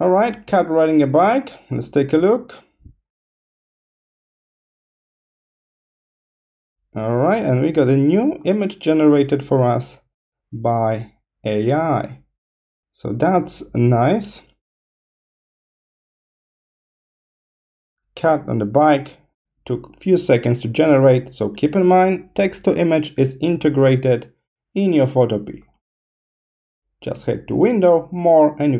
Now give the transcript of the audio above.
All right, cat riding a bike. Let's take a look. All right, and we got a new image generated for us by AI. So that's nice. Cat on the bike took a few seconds to generate, so keep in mind text to image is integrated in your Photopea. Just head to Window, More, and you